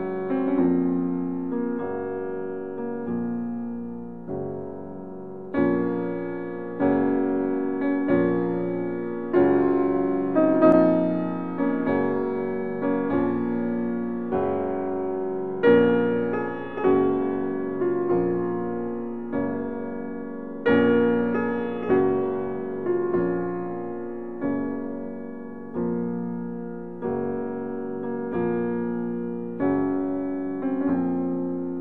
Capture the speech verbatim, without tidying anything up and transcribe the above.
(no speech)